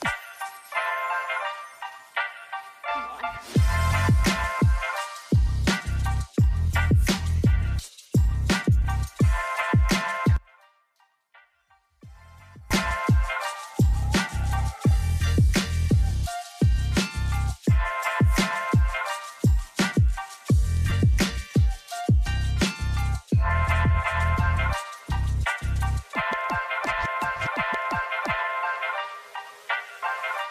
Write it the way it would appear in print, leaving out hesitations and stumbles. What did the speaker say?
(no speech)